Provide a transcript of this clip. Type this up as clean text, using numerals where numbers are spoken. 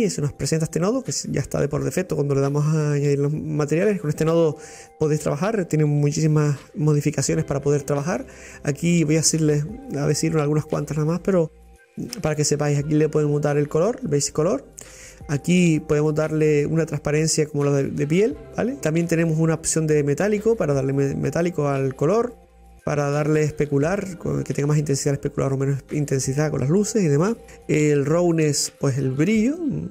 Y se nos presenta este nodo que ya está de por defecto cuando le damos a añadir los materiales. Con este nodo podéis trabajar, tiene muchísimas modificaciones para poder trabajar. Aquí voy a decir algunas cuantas nada más, pero para que sepáis, aquí le podemos dar el color, el basic color. Aquí podemos darle una transparencia como la de piel, ¿vale? También tenemos una opción de metálico para darle metálico al color, para darle especular, que tenga más intensidad especular o menos intensidad con las luces y demás. El roughness, pues el brillo,